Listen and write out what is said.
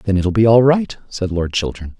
Then it'll be all right, said Lord Chiltern.